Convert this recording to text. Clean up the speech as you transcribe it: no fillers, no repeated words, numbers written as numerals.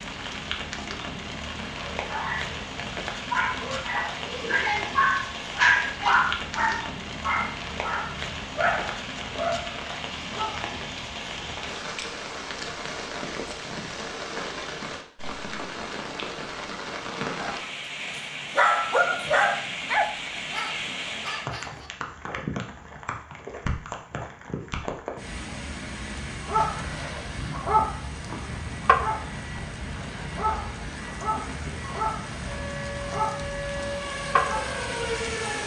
(no speech)